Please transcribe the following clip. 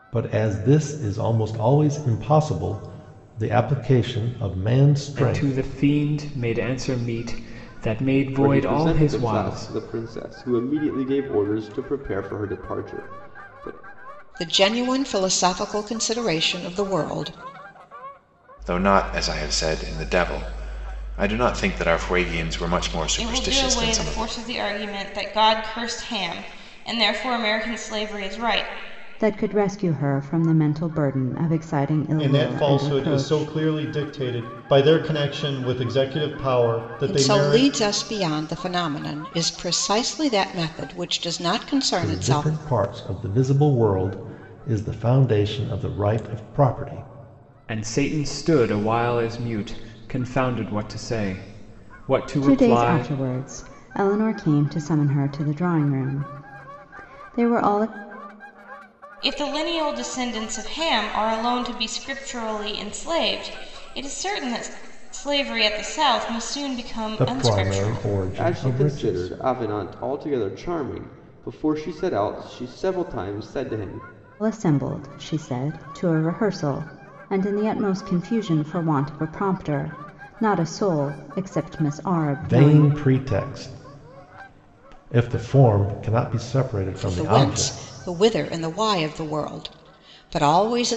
But as this is almost always impossible, the application of man's strength... And to the fiend made answer meet, that made void all his wiles. The princess, who immediately gave orders to prepare for her departure. The genuine philosophical consideration of the world. Though not, as I have said, in the devil, I do not think that our Fuegians were much more superstitious than some of them. It will do away the force of the argument that God cursed Ham, and therefore American slavery is right. That could rescue her from the mental burden of exciting ill will and that falsehood is so clearly dictated by their connection with executive power that leads us beyond the phenomenon is precisely that method which does not concern itself. Different parts of the visible world is the foundation of the right of property. And Satan stood a while as mute, confounded what to say, what to reply. 2 days afterwards, Eleanor came to summon her to the drawing room. They were all... If the lineal descendants of Ham are alone to be scripturally enslaved, it is certain that slavery at the South must soon become unscriptural. As she considered Avenant altogether charming, before she set out, she several times said to him, "Assembled," she said, "to a rehearsal, and in the utmost confusion for want of a prompter, not a soul, except Miss Arb." Vain pretext. If the form cannot be separated from the object, the whither and the why of the world, but always